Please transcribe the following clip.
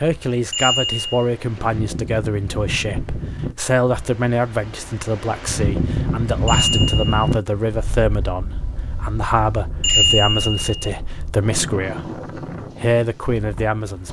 Hercules gathered his warrior companions together into a ship, sailed after many adventures into the Black Sea, and at last into the mouth of the river Thermodon, and the harbour of the Amazon city, Themyscira. Here the Queen of the Amazons